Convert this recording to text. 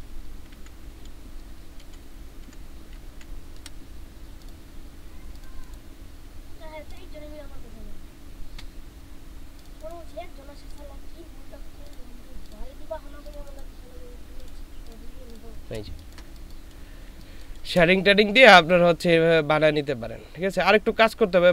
Sharing টেডিং দিয়ে আপনারা হচ্ছে এভাবে বানিয়ে নিতে পারেন। ঠিক আছে, আর একটু কাজ করতে হবে।